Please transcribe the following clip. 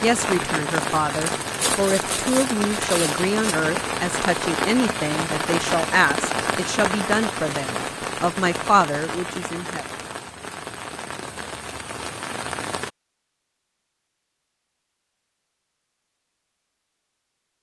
"Yes," returned her father, "for if 2 of you shall agree on earth as touching anything that they shall ask, it shall be done for them of my Father which is in heaven."